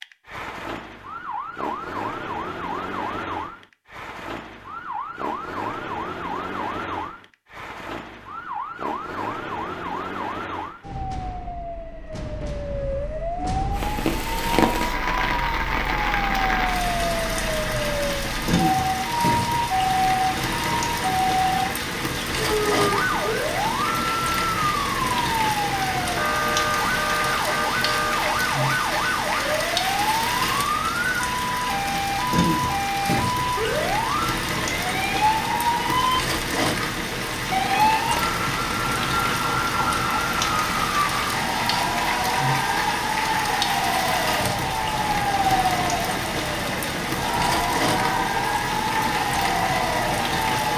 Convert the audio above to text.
(no speech)